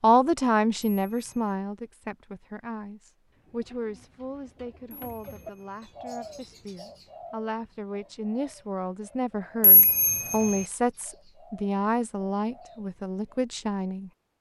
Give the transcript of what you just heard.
All the time she never smiled except with her eyes, which were as full as they could hold of the laughter of the spirit, a laughter which in this world is never heard, only sets the eyes alight with a liquid shining.